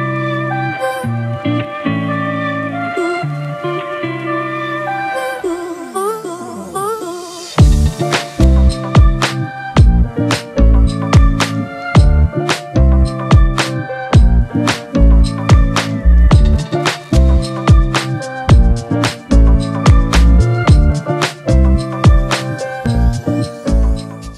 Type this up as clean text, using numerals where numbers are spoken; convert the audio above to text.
(no speech)